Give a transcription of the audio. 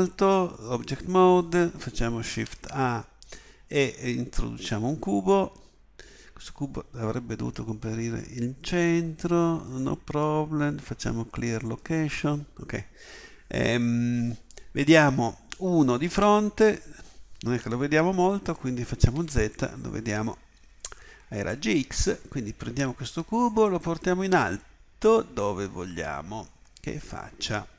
Object Mode, facciamo Shift A e introduciamo un cubo. Questo cubo avrebbe dovuto comparire il centro, no problem, facciamo Clear Location, ok. Vediamo 1 di fronte, non è che lo vediamo molto, quindi facciamo Z, lo vediamo ai raggi X, quindi prendiamo questo cubo, lo portiamo in alto dove vogliamo che faccia